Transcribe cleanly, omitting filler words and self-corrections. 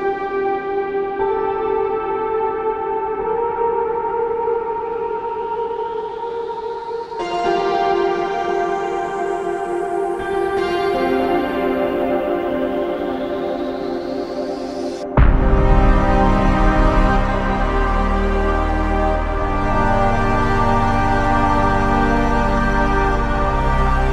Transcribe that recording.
(no speech)